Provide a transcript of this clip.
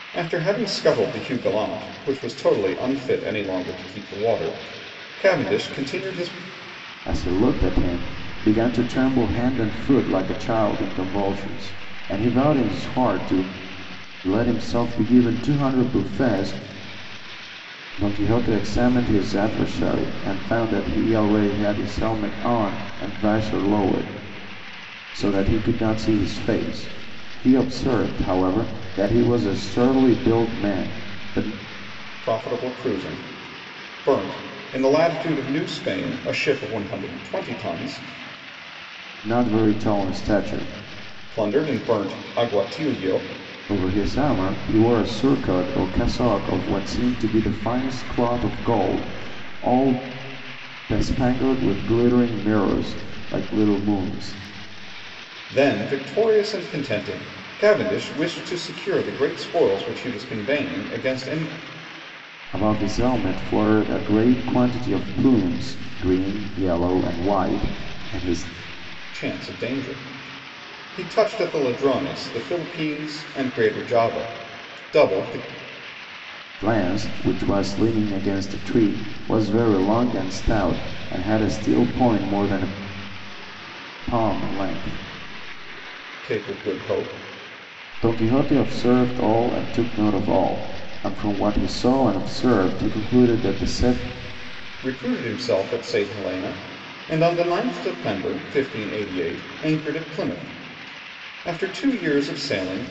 After having scuttled the Hugh Gallant, which was totally unfit any longer to keep the water, Cavendish continued his... As he looked at him, began to tremble hand and foot like a child in convulsions, and he vowed in his heart to let himself be given 200 buffets. Don Quixote examined his adversary, and found that he already had his helmet on and visor lowered, so that he could not see his face. He observed, however, that he was a sturdily built man, but profitable cruising. Burnt, in the latitude of New Spain, a ship of 120 tons, not very tall in stature. Plundered and burnt Aguatillo. Over his armor he wore a surcoat or cassock of what seemed to be the finest cloth of gold, all bespangled with glittering mirrors like little moons. Then, victorious and contented, Cavendish wished to secure the great spoils which he was conveying against any... Above his helmet fluttered a great quantity of plumes, green, yellow, and white, and his chance of danger. He touched at the Ladrones, the Philippines, and Greater Java, doubled the lance, which was leaning against a tree, was very long and stout, and had a steel point more than a palm in length. Cape of Good Hope. Don Quixote observed all and took note of all, and from what he saw and observed he concluded that the said recruited himself at St. Helena, and on the 9th September, 1588, anchored at Plymouth. After 2 years of sailing,